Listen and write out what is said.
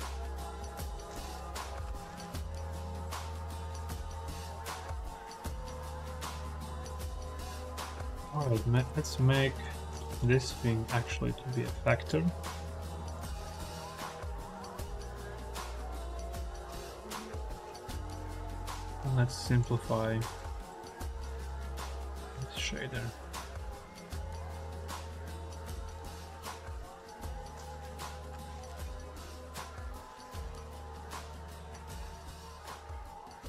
Alright, let's make this thing actually to be a factor. And let's simplify this shader.